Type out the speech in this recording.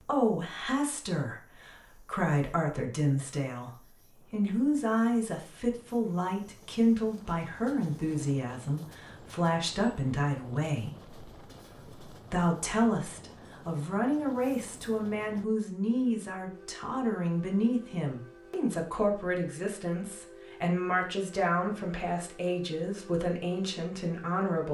"Oh, Hester!" cried Arthur Dimmesdale, in whose eyes a fitful light kindled by her enthusiasm flashed up and died away. "Thou tellest of running a race to a man whose knees are tottering beneath him, leads a corporate existence, and marches down from past ages with an ancient and honorable